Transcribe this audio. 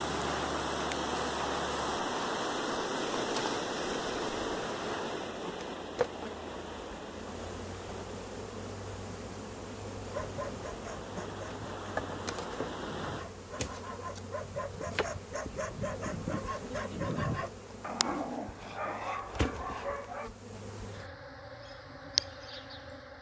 (no speech)